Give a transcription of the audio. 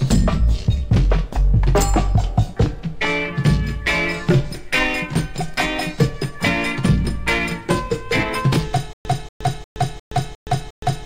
(no speech)